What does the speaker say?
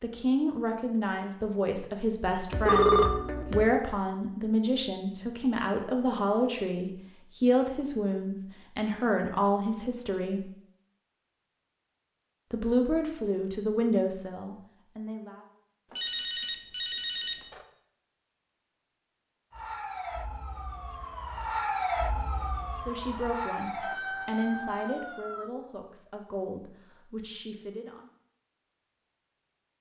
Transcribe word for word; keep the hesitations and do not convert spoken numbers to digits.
The king recognized the voice of his best friend, whereupon the magician took him out of the hollow tree, healed his wounds, and heard all his history. The bluebird flew to the window sill, and they laughed. So she broke one, and inside it were little hooks of gold, which she fitted on.